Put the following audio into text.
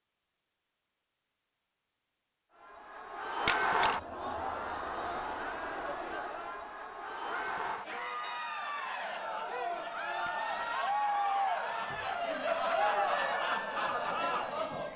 (no speech)